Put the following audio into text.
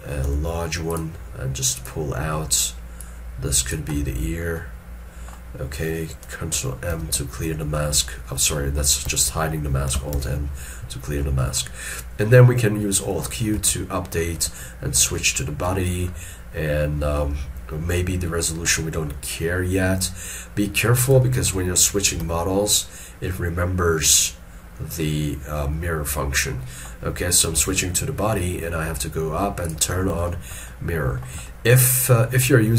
a large one and just pull out. This could be the ear. Okay, Control M to clear the mask. Oh, sorry, that's just hiding the mask. Alt M to clear the mask. And then we can use Alt Q to update and switch to the body, and maybe the resolution we don't care yet. Be careful, because when you're switching models, it remembers the mirror function. Okay, so I'm switching to the body and I have to go up and turn on mirror. If you're using